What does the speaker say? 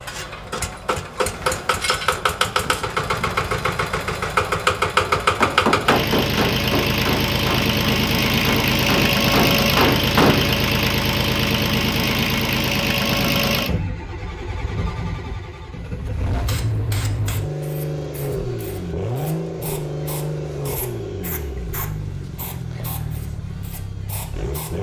(no speech)